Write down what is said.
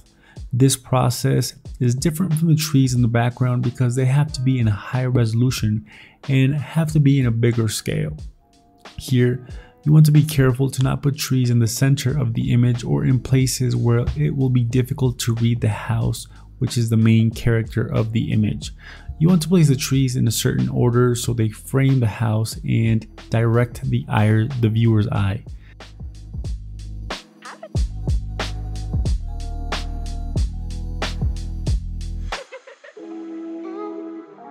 This process is different from the trees in the background because they have to be in a higher resolution and have to be in a bigger scale. Here, you want to be careful to not put trees in the center of the image or in places where it will be difficult to read the house, which is the main character of the image. You want to place the trees in a certain order so they frame the house and direct the viewer's eye.